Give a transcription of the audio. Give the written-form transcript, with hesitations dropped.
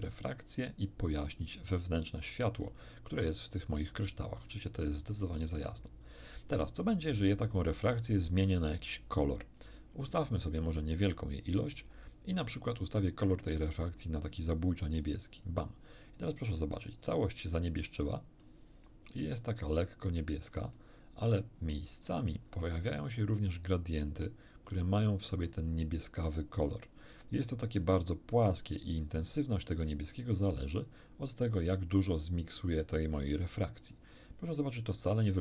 refrakcję i pojaśnić wewnętrzne światło, które jest w tych moich kryształach. Oczywiście to jest zdecydowanie za jasno. Teraz, co będzie, jeżeli ja taką refrakcję zmienię na jakiś kolor? Ustawmy sobie może niewielką jej ilość i na przykład ustawię kolor tej refrakcji na taki zabójczo niebieski. Bam. I teraz proszę zobaczyć, całość się zaniebieszczyła i jest taka lekko niebieska, ale miejscami pojawiają się również gradienty, które mają w sobie ten niebieskawy kolor. Jest to takie bardzo płaskie i intensywność tego niebieskiego zależy od tego, jak dużo zmiksuję tej mojej refrakcji. Proszę zobaczyć, to wcale nie wygląda